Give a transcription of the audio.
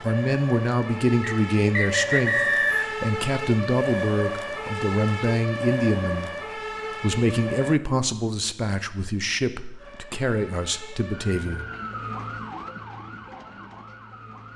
Our men were now beginning to regain their strength, and Captain Doddelberg of the Rembang Indiaman was making every possible dispatch with his ship to carry us to Batavia.